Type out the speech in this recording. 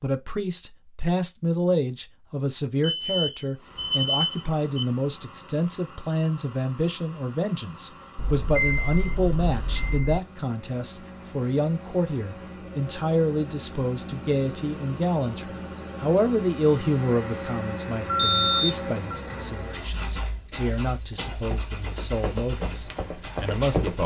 but a priest past middle age, of a severe character, and occupied in the most extensive plans of ambition or vengeance, was but an unequal match in that contest for a young courtier, entirely disposed to gaiety and gallantry. However the ill humor of the Commons might have been increased by these considerations, we are not to suppose that his sole motives, and it must be